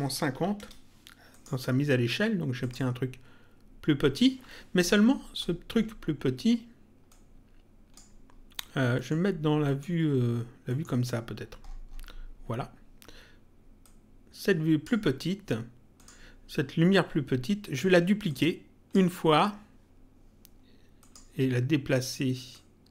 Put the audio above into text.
en 50 dans sa mise à l'échelle, donc j'obtiens un truc plus petit, mais seulement ce truc plus petit, je vais me mettre dans la vue comme ça peut-être. Voilà. Cette vue plus petite, cette lumière plus petite, je vais la dupliquer une fois et la déplacer